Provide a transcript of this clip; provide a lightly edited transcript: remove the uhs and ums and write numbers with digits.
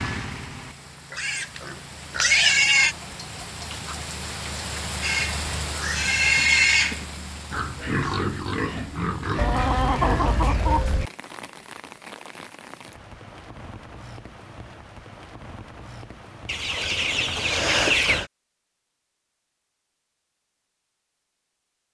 (no speech)